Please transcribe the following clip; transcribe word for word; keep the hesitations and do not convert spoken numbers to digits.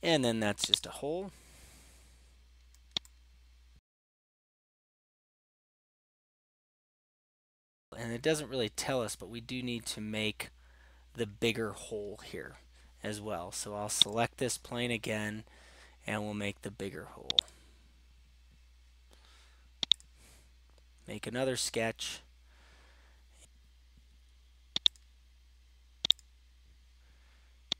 And then that's just a hole. And it doesn't really tell us, but we do need to make the bigger hole here as well. So I'll select this plane again, and we'll make the bigger hole. Make another sketch.